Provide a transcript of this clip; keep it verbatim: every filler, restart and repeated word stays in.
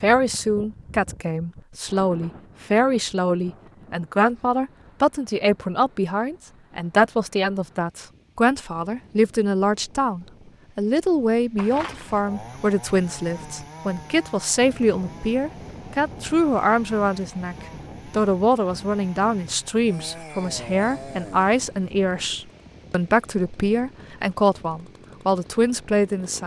Very soon Cat came, slowly, very slowly, and Grandmother buttoned the apron up behind, and that was the end of that. Grandfather lived in a large town, a little way beyond the farm where the twins lived. When Kit was safely on the pier, Cat threw her arms around his neck, though the water was running down in streams from his hair and eyes and ears. Went back to the pier and caught one, while the twins played in the sand.